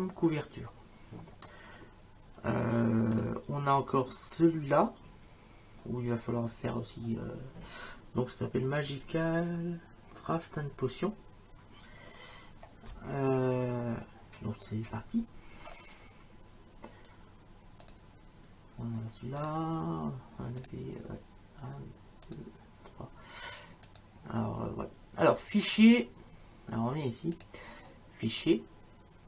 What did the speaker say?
couverture. On a encore celui-là où il va falloir faire aussi. Donc ça s'appelle Magical Draft and Potion. Donc c'est parti. On a celui-là. On avait 1, 2, 3. Alors voilà. Alors fichier. Alors on est ici. Fichier.